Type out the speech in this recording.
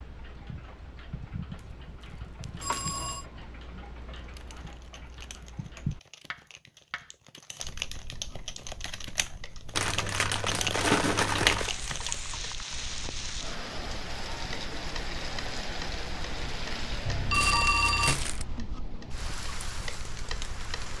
(no speech)